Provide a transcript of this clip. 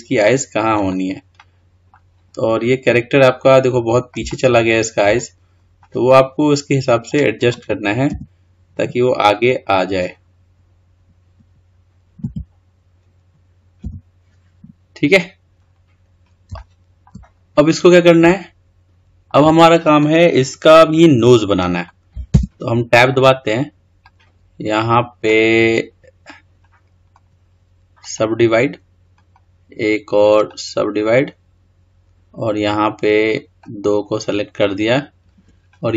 इसकी आइज कहाँ होनी है। और ये कैरेक्टर आपका देखो बहुत पीछे चला गया इसका आइज, तो वो आपको इसके हिसाब से एडजस्ट करना है ताकि वो आगे आ जाए। ठीक है, अब इसको क्या करना है, अब हमारा काम है इसका भी नोज बनाना है। तो हम टैब दबाते हैं, यहाँ पे सब डिवाइड, एक और सब डिवाइड, और यहाँ पे 2 को सेलेक्ट कर दिया।